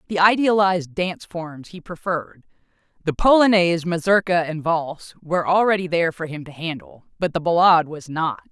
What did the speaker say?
the idealized dance forms he preferred. The Polonaise, mazurka, and valse were already there for him to handle, but the ballade was not.